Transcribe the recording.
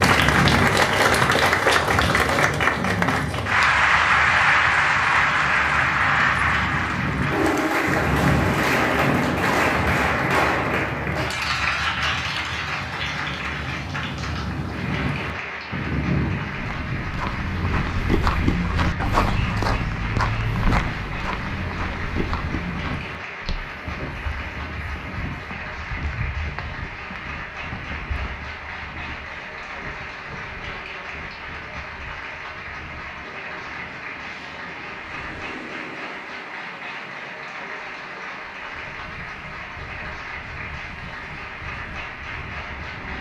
(no speech)